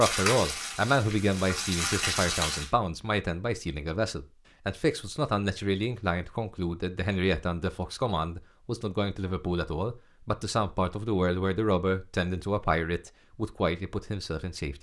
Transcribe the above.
Rock and roll. A man who began by stealing £55,000 might end by stealing a vessel. And Fix was not unnaturally inclined to conclude that the Henrietta under Fox command was not going to Liverpool at all, but to some part of the world where the robber, turned into a pirate, would quietly put himself in safety.